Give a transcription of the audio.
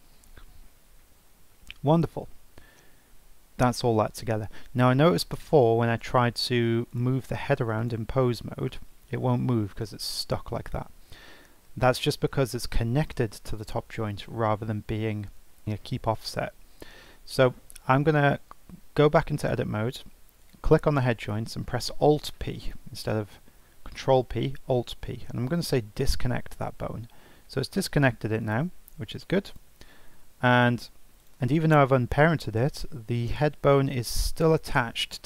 Wonderful. That's all that together. Now I noticed before when I tried to move the head around in pose mode, it won't move because it's stuck like that. That's just because it's connected to the top joint rather than being a keep offset. So I'm going to go back into edit mode, click on the head joints and press Alt P instead of Control P, Alt P, and I'm going to say disconnect that bone. So it's disconnected it now, which is good. And even though I've unparented it, the head bone is still attached